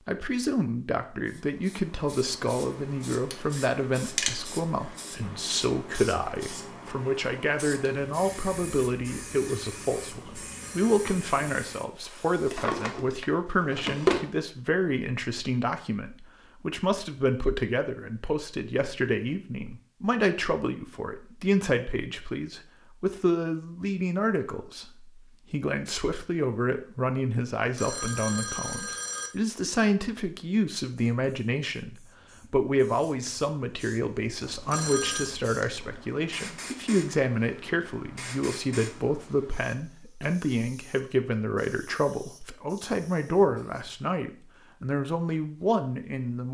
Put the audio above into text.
I presume, Doctor, that you could tell the skull of the Negro from that of an Esquimau. And so could I, from which I gathered that in all probability it was a false one. We will confine ourselves, for the present, with your permission, to this very interesting document, which must have been put together and posted yesterday evening. Might I trouble you for it? The inside page, please, with the leading articles. He glanced swiftly over it, running his eyes up and down the columns. It is the scientific use of the imagination, but we have always some material basis on which to start our speculation. If you examine it carefully, you will see that both the pen and the ink have given the writer trouble. Outside my door last night, and there was only one in the